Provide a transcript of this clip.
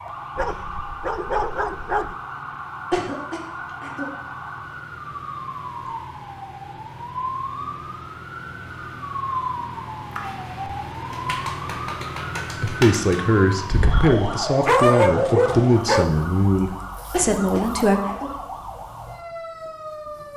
Face like hers to compare with the soft glamour of the midsummer moon, said Nolan to her.